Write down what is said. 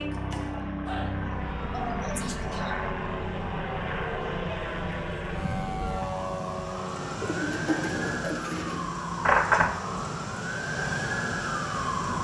(no speech)